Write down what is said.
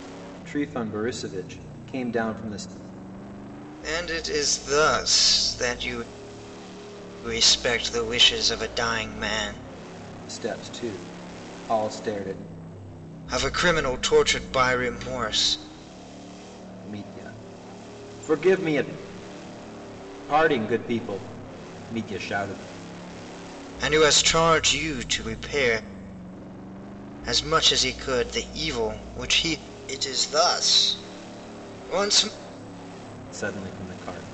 Trifon Borisovich came down from the... And it is thus that you respect the wishes of a dying man. Steps 2. All stared at me. Of a criminal tortured by remorse. Mitya. Forgive me at parting, good people, Mitya shouted. And who has charged you to repair, as much as he could, the evil which he... It is thus. Once... Suddenly from the cart.